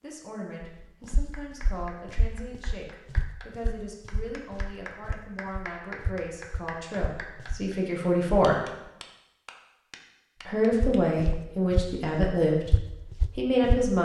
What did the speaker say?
This ornament is sometimes called a transient shape because it is really only a part of the more elaborate grace called trill. See figure 44. Heard of the way in which the abbot lived, he made up his mind